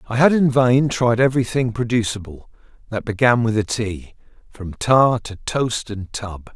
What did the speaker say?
I had in vain tried everything producible that began with a T, from tar to toast and tub.